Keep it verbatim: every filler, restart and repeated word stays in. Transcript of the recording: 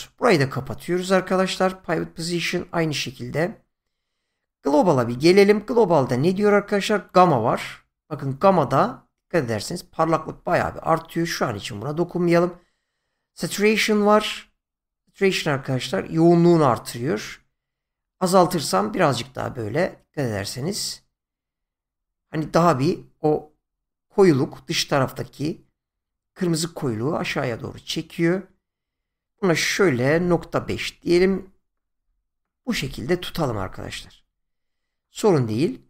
Burayı da kapatıyoruz arkadaşlar. Pivot position aynı şekilde. Global'a bir gelelim. Global'da ne diyor arkadaşlar? Gamma var. Bakın gamma'da dikkat ederseniz parlaklık bayağı bir artıyor. Şu an için buna dokunmayalım. Saturation var. Saturation arkadaşlar yoğunluğunu artırıyor. Azaltırsam birazcık daha böyle dikkat ederseniz hani daha bir o koyuluk dış taraftaki kırmızı koyuluğu aşağıya doğru çekiyor. Buna şöyle nokta beş diyelim. Bu şekilde tutalım arkadaşlar. Sorun değil.